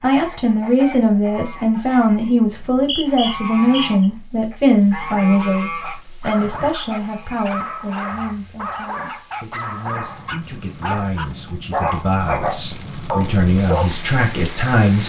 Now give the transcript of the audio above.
I asked him the reason of this, and found that he was fully possessed with the notion that Finns are lizards, and especially have power over hens and swallows. Taking the most intricate lines which he could devise, returning on his track at times,